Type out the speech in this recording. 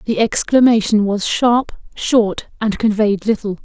The exclamation was sharp, short, and conveyed little.